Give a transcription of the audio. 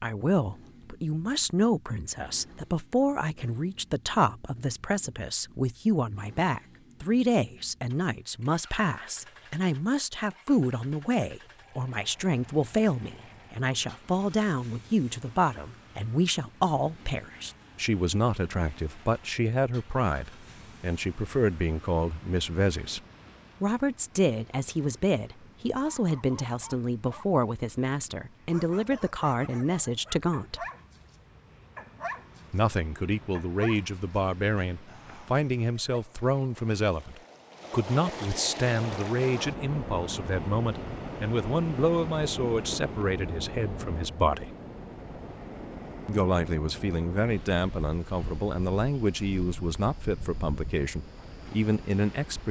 "I will. But you must know, Princess, that before I can reach the top of this precipice with you on my back, 3 days and nights must pass, and I must have food on the way, or my strength will fail me, and I shall fall down with you to the bottom, and we shall all perish." She was not attractive, but she had her pride, and she preferred being called Miss Vezzis. Roberts did as he was bid. He also had been to Helstonleigh before with his master, and delivered the card and message to Gaunt. Nothing could equal the rage of the barbarian, finding himself thrown from his elephant. Could not withstand the rage and impulse of that moment, and with one blow of my sword separated his head from his body. Golightly was feeling very damp and uncomfortable, and the language he used was not fit for publication, even in an expert